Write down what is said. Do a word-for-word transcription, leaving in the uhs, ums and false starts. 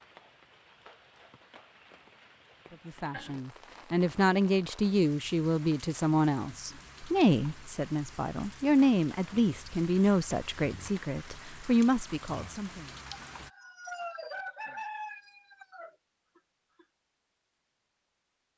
fashion, and if not engaged to you, she will be to someone else. Nay, said Miss Bydel, your name, at least, can be no such great secret, for you must be called something.